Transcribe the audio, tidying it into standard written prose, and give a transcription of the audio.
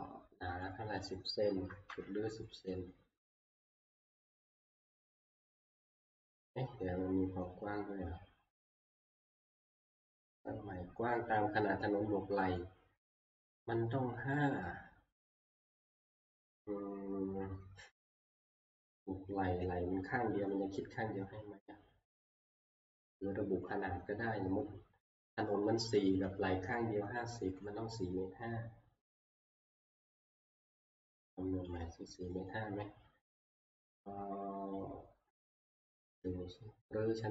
หนาเท่าไหร่10 เซนขุดลื้อ10 เซนแต่มันมีความกว้างด้วยตั้งใหม่กว้างตามขนาดถนนบวกไหลมันต้อง5บวกไหลมันข้างเดียวมันจะคิดข้างเดียวให้ไหมหรือระบุขนาดก็ได้สมมติถนนมัน4แบบไหลข้างเดียว50มันต้อง4.5 เมตรคำนวณใหม่4.5 เมตรไหมดูรื้อชั้น